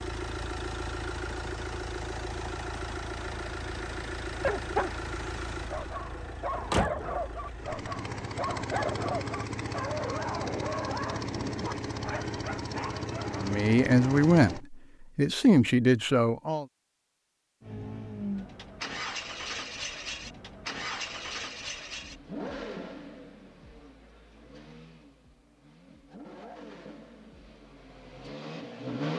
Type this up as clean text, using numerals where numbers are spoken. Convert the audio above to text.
Me as we went. It seemed she did so all.